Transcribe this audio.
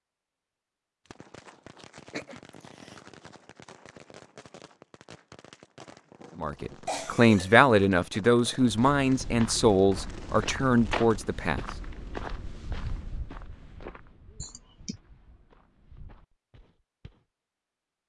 Market. Claims valid enough to those whose minds and souls are turned towards the past.